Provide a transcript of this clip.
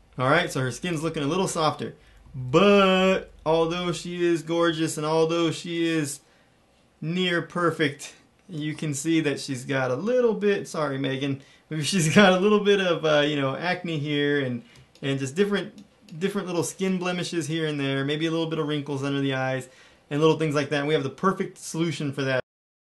Alright, so her skin's looking a little softer. But although she is gorgeous and although she is near perfect, you can see that she's got a little bit, sorry Megan, she's got a little bit of acne here and just different little skin blemishes here and there, maybe a little bit of wrinkles under the eyes and little things like that. And we have the perfect solution for that.